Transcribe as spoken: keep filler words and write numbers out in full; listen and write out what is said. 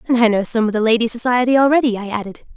"And I know some of the Lady Society already," I added.